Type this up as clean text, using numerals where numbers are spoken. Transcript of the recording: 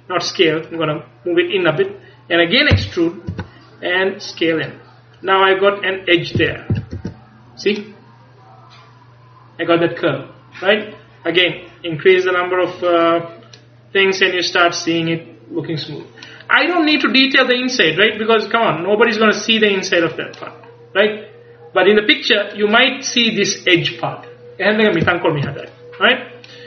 not scale. I'm going to move it in a bit and again extrude and scale in. Now I've got an edge there. See? I got that curve, right? Again, increase the number of things and you start seeing it looking smooth. I don't need to detail the inside, right? Because come on, nobody's going to see the inside of that part, right? But in the picture, you might see this edge part. Right?